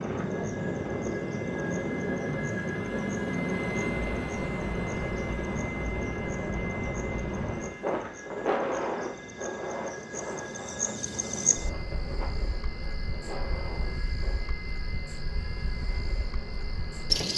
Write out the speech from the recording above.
(no speech)